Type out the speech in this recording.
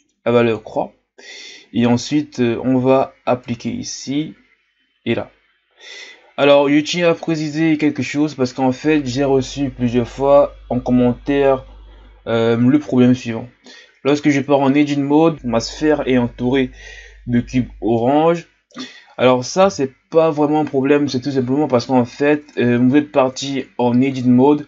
la valeur croît. Et ensuite, on va appliquer ici et là. Alors, je tiens à préciser quelque chose parce qu'en fait, j'ai reçu plusieurs fois en commentaire le problème suivant. Lorsque je pars en Edit Mode, ma sphère est entourée de cubes orange. Alors ça, c'est pas vraiment un problème, c'est tout simplement parce qu'en fait, vous êtes parti en Edit Mode